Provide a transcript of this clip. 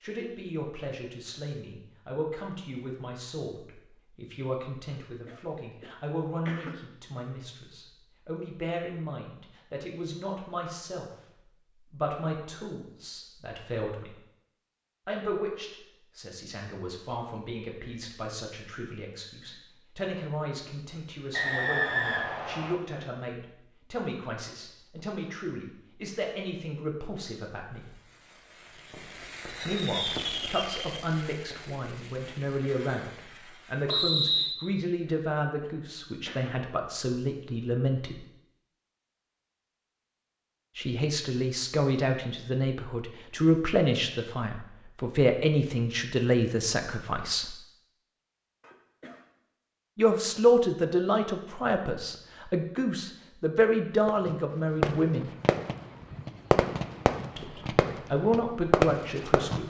Should it be your pleasure to slay me, I will come to you with my sword; if you are content with a flogging, I will run naked to my mistress; only bear in mind that it was not myself but my tools that failed me." "I am bewitched!" Circe's anger was far from being appeased by such a trivial excuse. Turning her eyes contemptuously away from him, she looked at her maid. "Tell me, Chrysis, and tell me truly, is there anything repulsive about me?" Meanwhile cups of unmixed wine went merrily around, and the crones greedily devoured the goose which they had but so lately lamented. She hastily scurried out into the neighbourhood to replenish the fire, for fear anything should delay the sacrifice. "You have slaughtered the delight of Priapus, a goose, the very darling of married women." "I will not begrudge a Chryseis